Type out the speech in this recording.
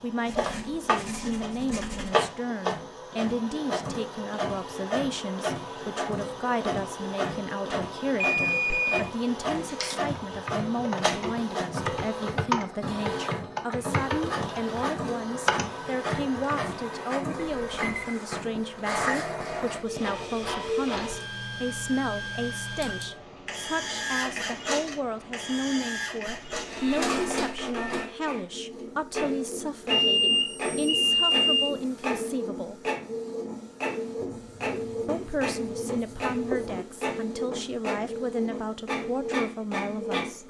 We might have easily seen the name upon his stern, and indeed taken other observations, which would have guided us in making out her character, but the intense excitement of the moment blinded us to everything of that nature. Of a sudden, and all at once, there came wafted over the ocean from the strange vessel, which was now close upon us, a smell, a stench, such as the whole world has no name for, no conception of, hellish, utterly suffocating, insufferable, inconceivable. No person was seen upon her decks until she arrived within about a quarter of a mile of us.